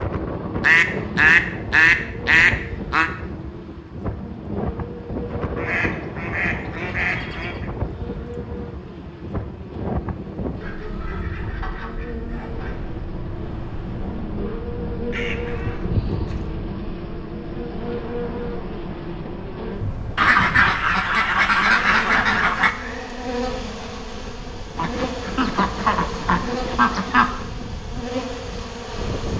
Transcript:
(no speech)